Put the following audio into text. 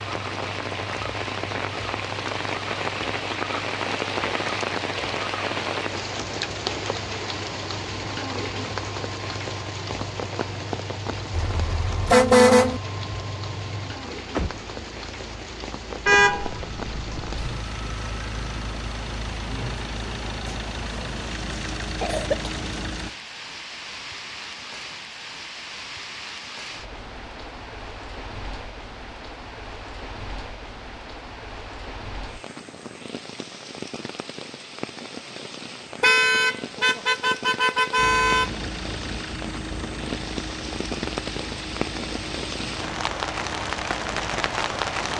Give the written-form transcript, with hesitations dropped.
(no speech)